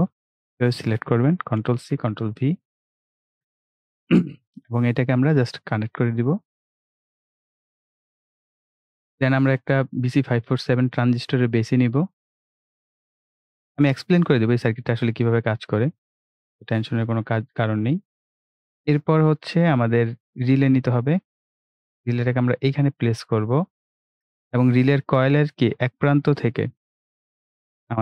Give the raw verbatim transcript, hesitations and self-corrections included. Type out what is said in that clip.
Select করবেন, control C control V এবং এটাকে আমরা জাস্ট কানেক্ট করে দিব। দেন আমরা একটা বিসি ফাইভ ফোর সেভেন ট্রানজিস্টরের বেসি নিব। আমি এক্সপ্লেন করে দেবো এই সার্কিটটা আসলে কিভাবে কাজ করে, টেনশনের কোনো কাজ কারণ নেই। এরপর হচ্ছে আমাদের রিলে নিতে হবে। রিলেটাকে আমরা এইখানে প্লেস করব এবং রিলের কয়েলের কি এক প্রান্ত থেকে